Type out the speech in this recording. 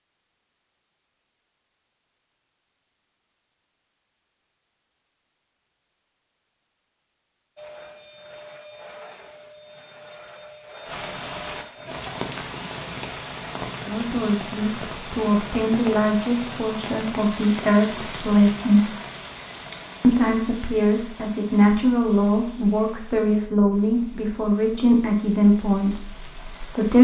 Ultimately, to obtain the largest portion of the Earth's latent sometimes appears as if natural law works very slowly before reaching a given point, but there